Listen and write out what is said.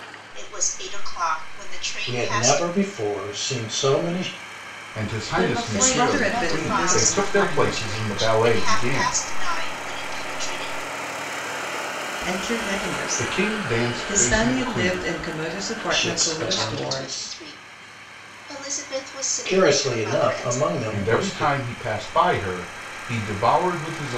It was 8 o'clock when the train passed. He had never before seen so many. And His Highness Monsieur, they took their places and the ballet began. Entered Mecklenburg. The king danced. His family lived in commodious apartments over the stores. Elizabeth was sitting. Curiously enough, among them. And every time he passed by her, he devoured with his